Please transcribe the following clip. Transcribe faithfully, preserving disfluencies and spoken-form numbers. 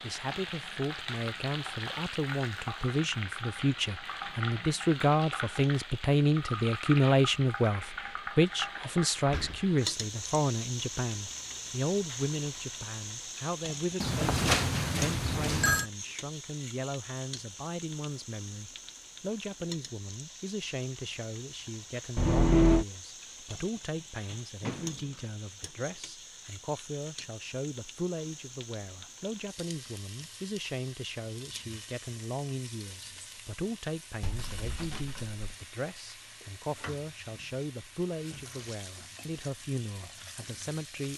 This habit of thought may account for the utter want of provision for the future and the disregard for things pertaining to the accumulation of wealth, which often strikes curiously the foreigner in Japan. The old women of Japan, how their withered faces, bent frames and shrunken yellow hands abide in one's memory. No Japanese woman is ashamed to show that she is getting long in years, but all take pains that every detail of the dress and coiffure shall show the full age of the wearer. No Japanese woman is ashamed to show that she is getting long in years, but all take pains that every detail of the dress and coiffure shall show the full age of the wearer. Did her funeral at the cemetery